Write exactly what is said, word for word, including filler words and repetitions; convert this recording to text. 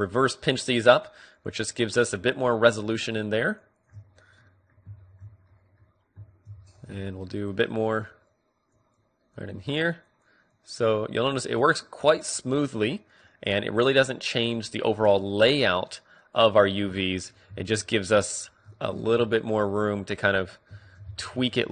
reverse pinch these up, which just gives us a bit more resolution in there. And we'll do a bit more right in here. So you'll notice it works quite smoothly, and it really doesn't change the overall layout of our U Vs. It just gives us a little bit more room to kind of tweak it